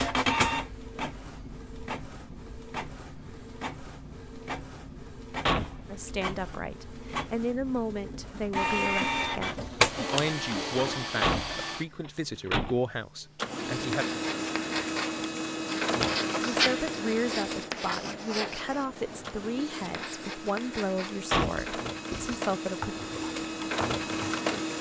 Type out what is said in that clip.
Stand upright, and in a moment they will be erect again. The Iron Duke was in fact a frequent visitor at Gore House, and he had... The serpent rears up its body. You will cut off its 3 heads with one blow of your sword. Puts himself at a